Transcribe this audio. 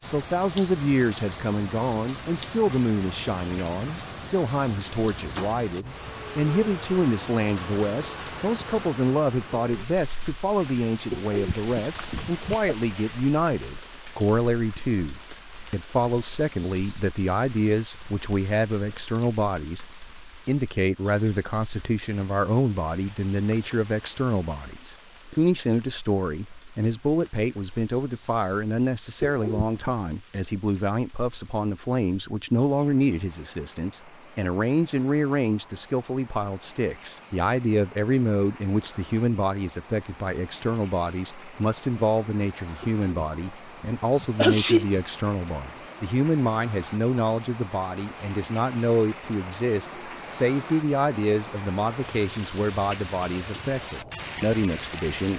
So thousands of years had come and gone, and still the moon is shining on, still Heimlich's torch is lighted. And hitherto in this land of the West, those couples in love had thought it best to follow the ancient way of the rest and quietly get united. Corollary 2. It follows secondly that the ideas which we have of external bodies indicate rather the constitution of our own body than the nature of external bodies. Cooney centered a story, and his bullet pate was bent over the fire an unnecessarily long time as he blew valiant puffs upon the flames which no longer needed his assistance, and arranged and rearranged the skillfully piled sticks. The idea of every mode in which the human body is affected by external bodies must involve the nature of the human body, and also the nature of the external body. The human mind has no knowledge of the body, and does not know it to exist, save through the ideas of the modifications whereby the body is affected. Nutting Expedition,